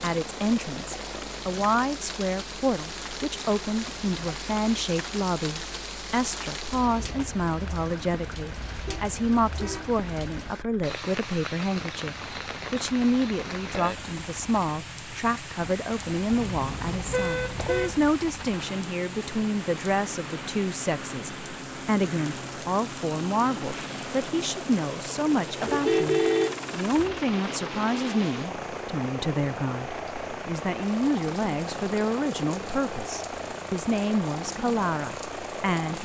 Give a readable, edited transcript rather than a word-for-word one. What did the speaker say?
At its entrance, a wide square portal which opened into a fan-shaped lobby. Esther paused and smiled apologetically as he mopped his forehead and upper lip with a paper handkerchief, which he immediately dropped into the small, trap-covered opening in the wall at his side. "There is no distinction here between the dress of the two sexes," and again all four marveled that he should know so much about them. "The only thing that surprises me," turning to their guide, "is that you use your legs for their original purpose." His name was Kalara, and